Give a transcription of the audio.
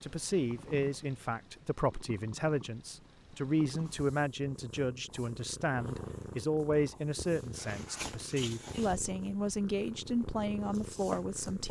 To perceive is, in fact, the property of intelligence. To reason, to imagine, to judge, to understand, is always, in a certain sense, to perceive. Lessing was engaged in playing on the floor with some tea.